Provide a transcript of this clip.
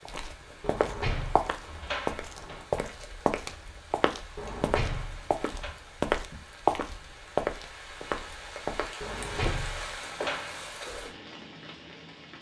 (no speech)